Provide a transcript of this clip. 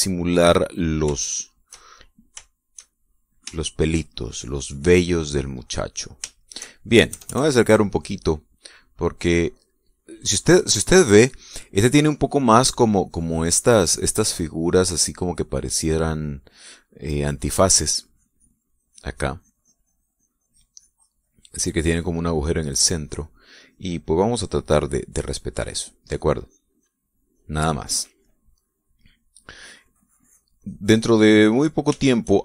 simular los pelitos, los vellos del muchacho. Bien, me voy a acercar un poquito porque si usted ve, este tiene un poco más como estas figuras así como que parecieran antifaces acá. Así que tiene como un agujero en el centro. Y pues vamos a tratar de respetar eso, ¿de acuerdo? Nada más. Dentro de muy poco tiempo